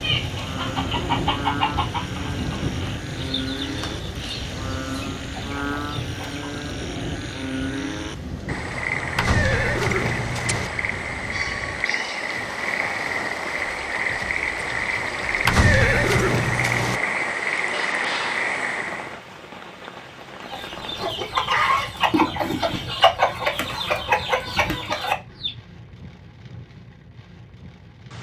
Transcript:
(no speech)